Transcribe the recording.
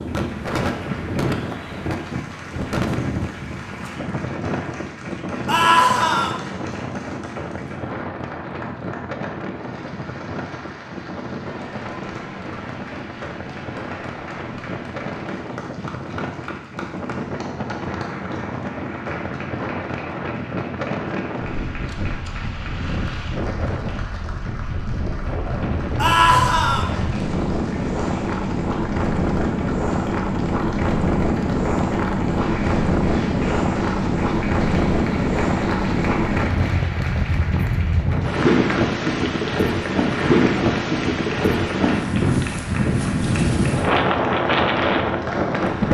(no speech)